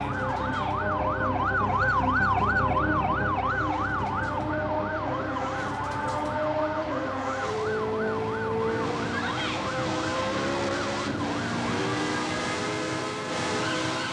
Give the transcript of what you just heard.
(no speech)